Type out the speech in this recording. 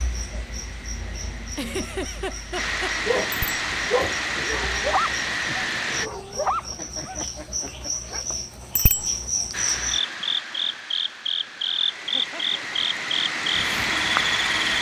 (no speech)